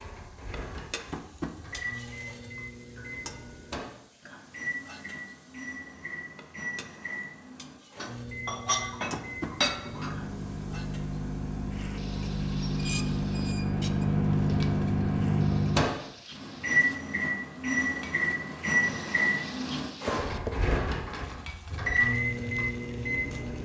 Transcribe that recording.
(no speech)